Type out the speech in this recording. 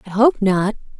I hope not.